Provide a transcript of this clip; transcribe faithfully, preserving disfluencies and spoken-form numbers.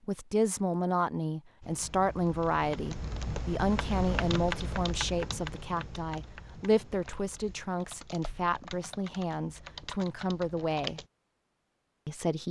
With dismal monotony and startling variety, the uncanny and multiform shapes of the cacti lift their twisted trunks and fat, bristly hands to encumber the way, said he.